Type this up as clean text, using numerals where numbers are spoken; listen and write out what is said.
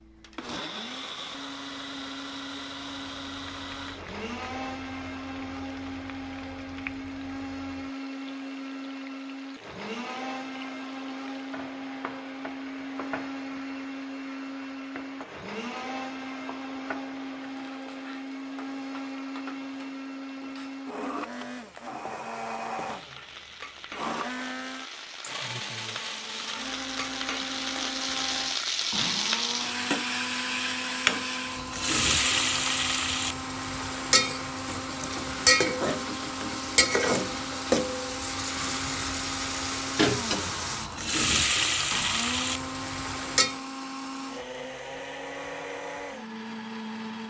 (no speech)